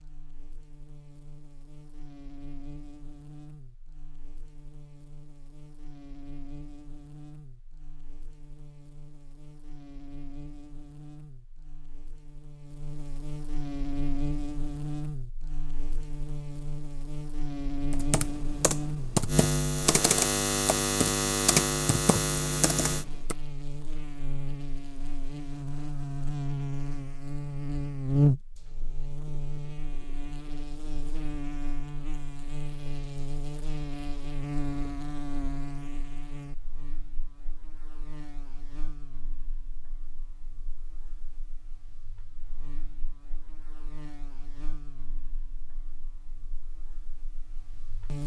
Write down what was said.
(no speech)